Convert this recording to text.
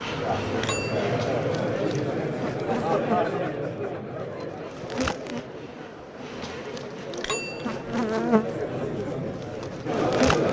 (no speech)